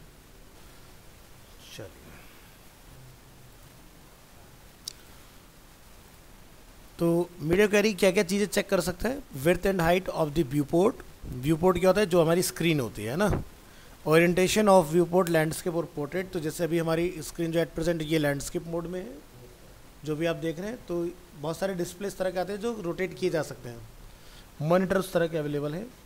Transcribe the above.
चलिए, तो media query क्या क्या चीज़ें चेक कर सकते हैं? Width and height of the view port. View port क्या होता है? जो हमारी स्क्रीन होती है ना। Orientation of view port, landscape और पोर्ट्रेट। तो जैसे अभी हमारी स्क्रीन जो एट प्रेजेंट ये लैंडस्केप मोड में है, जो भी आप देख रहे हैं, तो बहुत सारे डिस्प्ले इस तरह के आते हैं जो रोटेट किए जा सकते हैं। मॉनिटर उस तरह के अवेलेबल है।